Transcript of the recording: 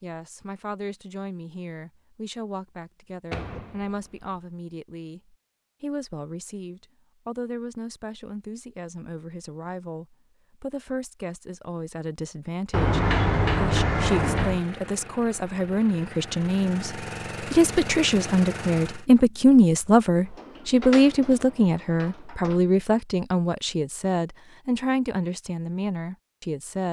Yes, my father is to join me here. We shall walk back together, and I must be off immediately." He was well received, although there was no special enthusiasm over his arrival. But the first guest is always at a disadvantage. "Hush," she exclaimed at this chorus of Hibernian Christian names. "It is Patricia's undeclared, impecunious lover." She believed he was looking at her, probably reflecting on what she had said, and trying to understand the manner she had said.